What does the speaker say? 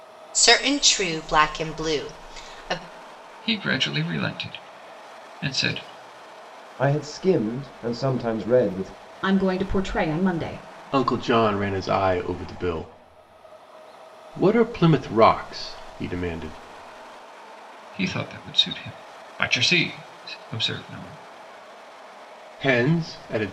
certain true black and blue. He gradually relented and said, I had skimmed and sometimes read with I'm going to portray on Monday. Uncle John ran his eye over the bill. What are Plymouth Rocks? He demanded. He thought that would suit him. At your seat, observed Noah. Hens, added